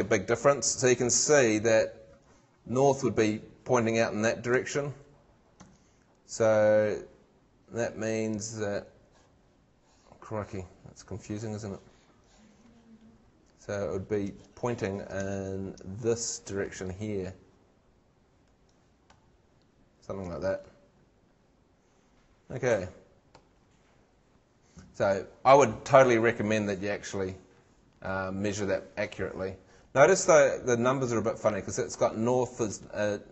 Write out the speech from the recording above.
a big difference. So you can see that north would be pointing out in that direction. So that means that, crikey, that's confusing, isn't it? So it would be pointing in this direction here. Something like that. Okay. So I would totally recommend that you actually measure that accurately. Notice though the numbers are a bit funny because it's got north as